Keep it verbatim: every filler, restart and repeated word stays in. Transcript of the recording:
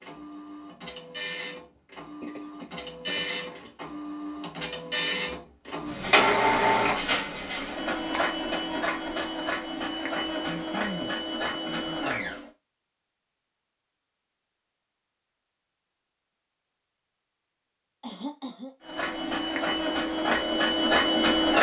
(no speech)